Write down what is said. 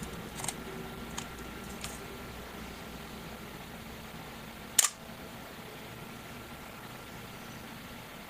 (no speech)